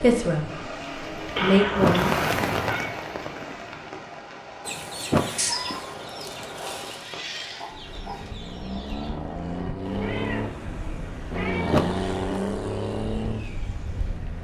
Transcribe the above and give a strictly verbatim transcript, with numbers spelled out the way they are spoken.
Fifth row. Late one.